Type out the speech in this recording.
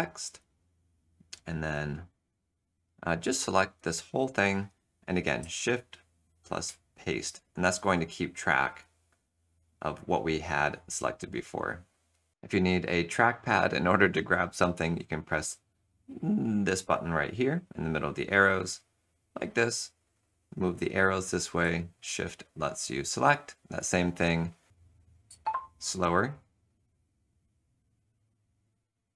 text, and then just select this whole thing, and again, Shift plus paste, and that's going to keep track of what we had selected before. If you need a trackpad in order to grab something, you can press this button right here in the middle of the arrows, like this. Move the arrows this way. Shift lets you select that same thing slower.